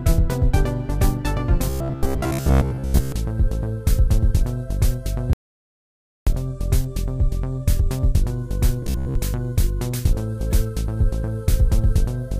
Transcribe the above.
(no speech)